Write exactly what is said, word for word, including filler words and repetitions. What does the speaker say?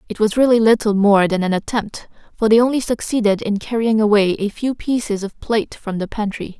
It was really little more than an attempt, for they only succeeded in carrying away a few pieces of plate from the pantry.